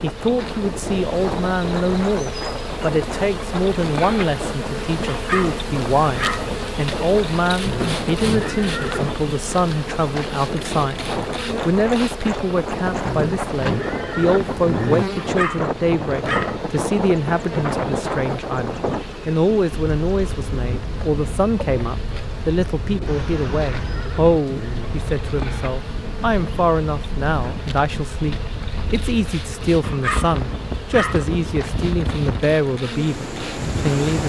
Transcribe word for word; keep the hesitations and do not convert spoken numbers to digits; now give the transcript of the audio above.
He thought he would see Old Man no more, but it takes more than one lesson to teach a fool to be wise, and Old Man hid in the timbers until the sun had travelled out of sight. Whenever his people were camped by this lake, the old folk waked the children at daybreak to see the inhabitants of the strange island, and always when a noise was made, or the sun came up, the little people hid away. "Oh," he said to himself, "I am far enough now, and I shall sleep. It's easy to steal from the sun, just as easy as stealing from the bear or the beaver." King Lear